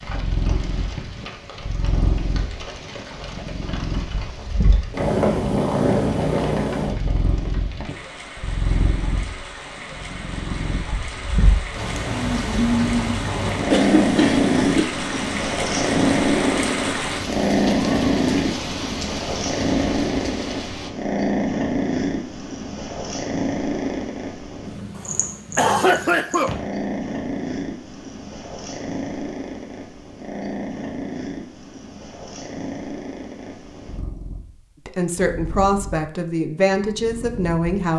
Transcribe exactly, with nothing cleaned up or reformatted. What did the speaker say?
And certain prospect of the advantages of knowing how